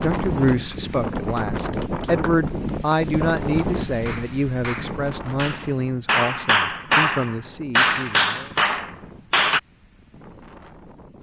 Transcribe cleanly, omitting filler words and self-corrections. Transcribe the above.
Dr. Bruce spoke at last. "Edward, I do not need to say that you have expressed my feelings also, and from the sea through the